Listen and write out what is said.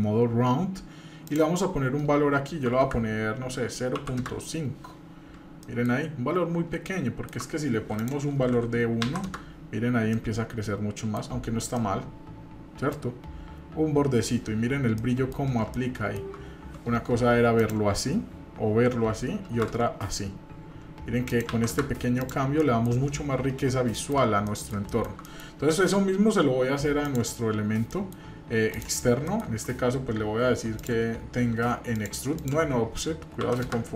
modo round y le vamos a poner un valor aquí. Yo le voy a poner, no sé, 0.5. Miren ahí, un valor muy pequeño, porque es que si le ponemos un valor de 1, miren ahí empieza a crecer mucho más, aunque no está mal, ¿cierto? Un bordecito y miren el brillo como aplica ahí. Una cosa era verlo así o verlo así y otra así. Miren que con este pequeño cambio le damos mucho más riqueza visual a nuestro entorno. Entonces eso mismo se lo voy a hacer a nuestro elemento externo. En este caso pues le voy a decir que tenga en extrude, no en offset, cuidado se confunde.